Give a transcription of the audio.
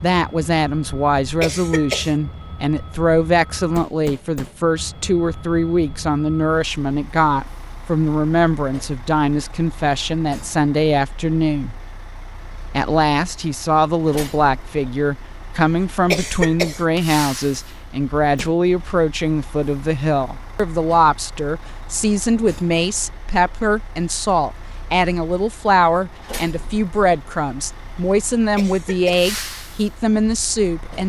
That was Adam's wise resolution, and it throve excellently for the first 2 or 3 weeks on the nourishment it got from the remembrance of Dinah's confession that Sunday afternoon. At last he saw the little black figure coming from between the gray houses and gradually approaching the foot of the hill. Of the lobster, seasoned with mace, pepper, and salt, adding a little flour and a few breadcrumbs. Moisten them with the egg, heat them in the soup, and